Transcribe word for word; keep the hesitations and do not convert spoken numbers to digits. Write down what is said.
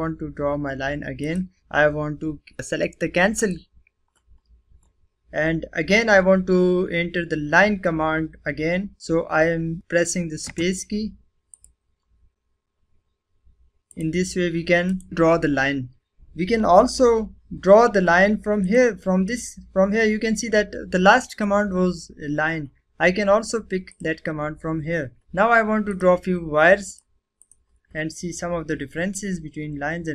want to draw my line again. I want to select the cancel, and again I want to enter the line command again. So I am pressing the space key. In this way we can draw the line. We can also draw the line from here. From this from here you can see that the last command was a line. I can also pick that command from here. Now I want to draw few wires and see some of the differences between lines and